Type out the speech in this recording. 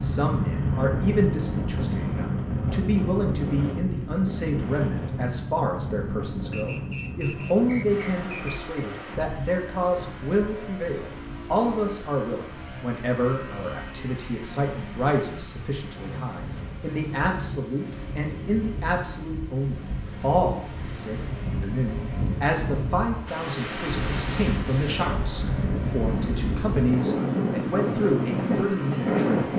Some men are even disinterested enough to be willing to be in the unsaved remnant as far as their persons go, if only they can be persuaded that their cause will prevail. All of us are willing, whenever our activity excitement rises sufficiently high, in the absolute and in the absolute only, all, we say, renew. As the 5,000 prisoners came from the shocks, formed into companies, and went through a 30-minute drill,